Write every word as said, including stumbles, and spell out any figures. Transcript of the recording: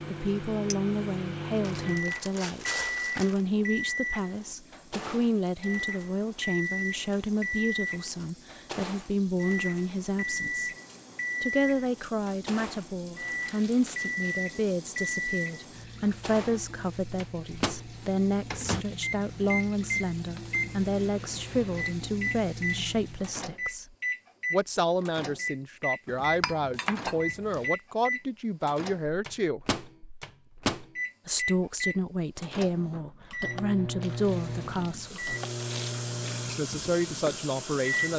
The people along the way hailed him with delight, and when he reached the palace the Queen led him to the royal chamber and showed him a beautiful son that had been born during his absence. Together they cried "Matabor," and instantly their beards disappeared, and feathers covered their bodies. Their necks stretched out long and slender, and their legs shriveled into red and shapeless sticks. "What salamander singed off your eyebrows, you poisoner? What god did you bow your hair to?" The storks did not wait to hear more, but ran to the door of the castle. Necessary to such an operation